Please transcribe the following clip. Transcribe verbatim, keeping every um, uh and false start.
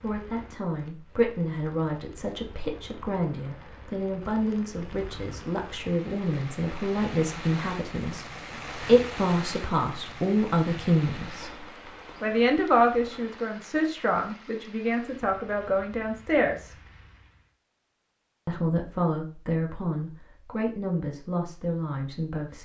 For at that time Britain had arrived at such a pitch of grandeur, that in abundance of riches, luxury of ornaments, and politeness of inhabitants, it far surpassed all other kingdoms. By the end of August she was grown so strong that she began to talk about going downstairs. In the battle that followed thereupon, great numbers lost their lives in both sides.